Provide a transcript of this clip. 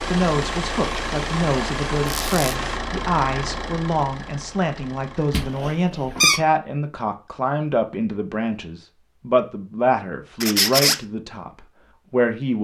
The nose was hooked like the nose of a bird of prey. The eyes were long and slanting like those of an oriental. The cat and the cock climbed up into the branches, but the latter flew right to the top, where he